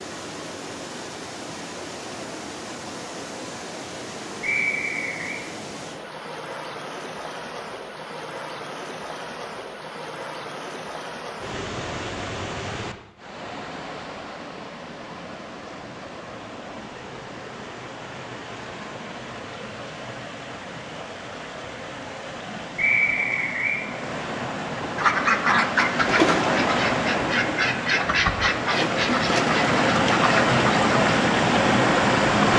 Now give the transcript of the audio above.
(no speech)